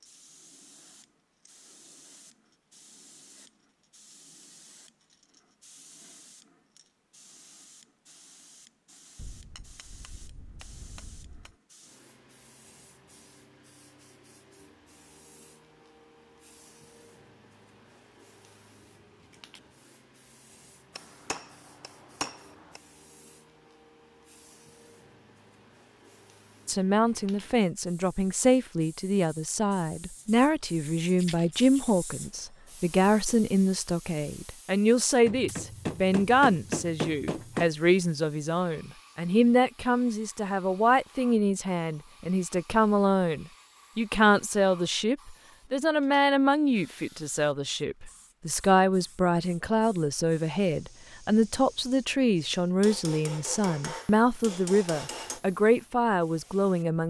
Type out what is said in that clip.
So mounting the fence and dropping safely to the other side. Narrative resumed by Jim Hawkins, The Garrison in the Stockade. And you'll say this, Ben Gunn, says you, has reasons of his own. And him that comes is to have a white thing in his hand, and he's to come alone. You can't sail the ship. There's not a man among you fit to sail the ship. The sky was bright and cloudless overhead, and the tops of the trees shone rosily in the sun. Mouth of the river, a great fire was glowing among